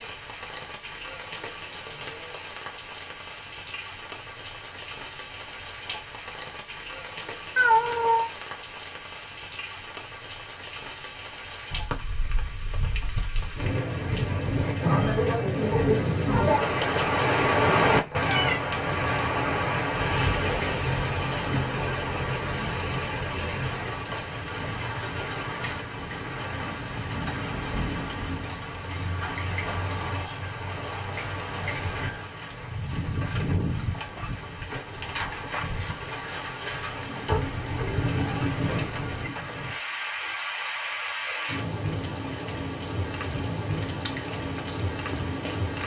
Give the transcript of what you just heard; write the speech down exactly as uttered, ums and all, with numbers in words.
(no speech)